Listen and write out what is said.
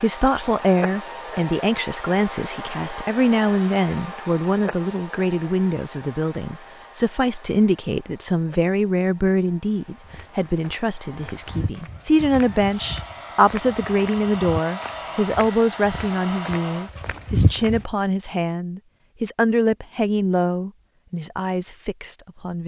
His thoughtful air, and the anxious glances he cast every now and then toward one of the little grated windows of the building, sufficed to indicate that some very rare bird indeed had been entrusted to his keeping. Seated on a bench opposite the grating in the door, his elbows resting on his knees, his chin upon his hand, his underlip hanging low, and his eyes fixed upon